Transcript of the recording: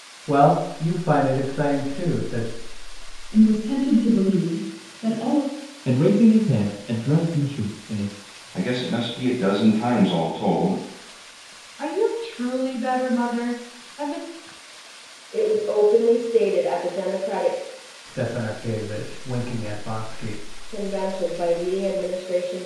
Well, you find it exciting too, and was tempted to believe that all... And raising his hand and thrusting the truth in it. I guess it must be 12 times all told. Are you truly better, Mother? It was openly stated at the Democratic... Stefan Arkadovich, winking at Box Street. Convention by the administration